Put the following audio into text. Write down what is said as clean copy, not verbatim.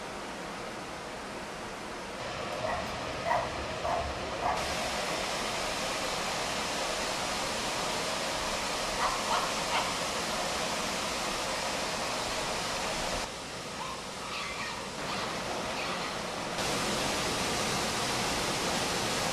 (no speech)